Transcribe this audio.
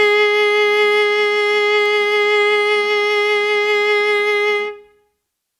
(no speech)